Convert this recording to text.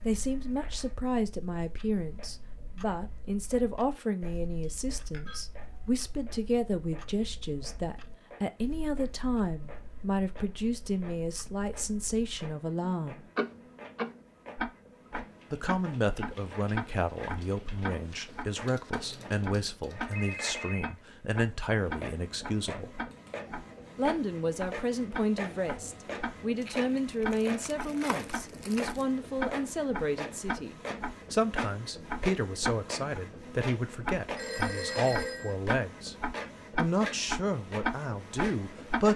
They seemed much surprised at my appearance, but, instead of offering me any assistance, whispered together with gestures that, at any other time, might have produced in me a slight sensation of alarm. The common method of running cattle on the open range is reckless and wasteful in the extreme and entirely inexcusable. London was our present point of rest. We determined to remain several months in this wonderful and celebrated city. Sometimes Peter was so excited that he would forget that he was all 4 legs. I'm not sure what I'll do, but